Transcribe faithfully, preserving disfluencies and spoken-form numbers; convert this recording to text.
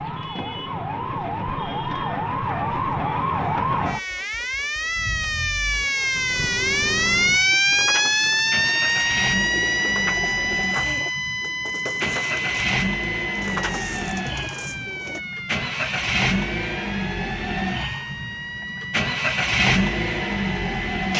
(no speech)